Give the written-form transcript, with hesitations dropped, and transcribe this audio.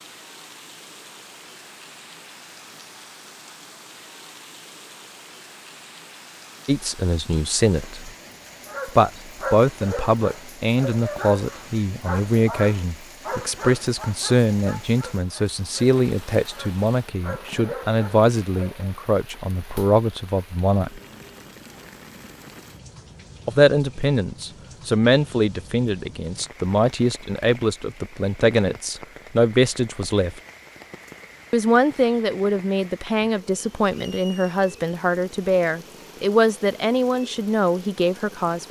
Eats in his new Senate, but both in public and in the closet he, on every occasion, expressed his concern that gentlemen so sincerely attached to monarchy should unadvisedly encroach on the prerogative of the monarch. Of that independence, so manfully defended against the mightiest and ablest of the Plantagenets, no vestige was left. There was one thing that would have made the pang of disappointment in her husband harder to bear. It was that anyone should know he gave her cause